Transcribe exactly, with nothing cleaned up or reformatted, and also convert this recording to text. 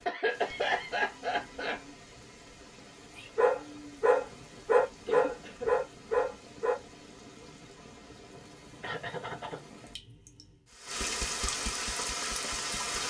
(no speech)